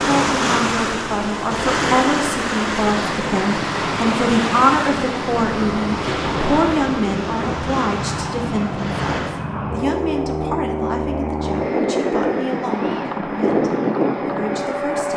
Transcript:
are always seeking false defend, and for the honor of the poor even, poor young men are obliged to defend themselves. The young man departed, laughing at the joke which he thought he alone could comprehend. Courage the first